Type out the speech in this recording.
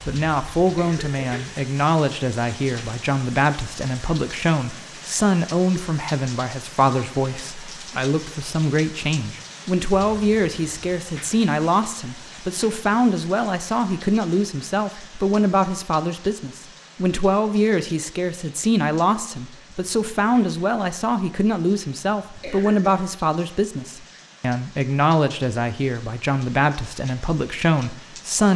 But now, full grown to man, acknowledged as I hear by John the Baptist, and in public shown, Son owned from heaven by his Father's voice, I looked for some great change. When 12 years he scarce had seen, I lost him, but so found as well I saw he could not lose himself, but went about his Father's business. When 12 years he scarce had seen, I lost him, but so found as well I saw he could not lose himself, but went about his Father's business. And acknowledged as I hear by John the Baptist, and in public shown, Son